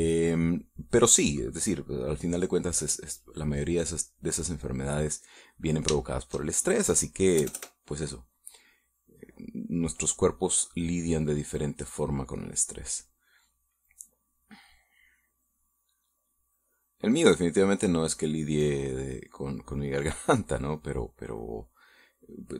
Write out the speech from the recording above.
Pero sí, es decir, al final de cuentas la mayoría de esas enfermedades vienen provocadas por el estrés, así que, pues eso, nuestros cuerpos lidian de diferente forma con el estrés. El mío definitivamente no es que lidie con mi garganta, ¿no? Pero